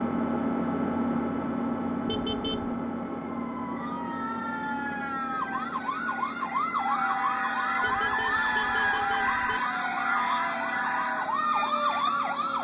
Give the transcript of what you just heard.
(no speech)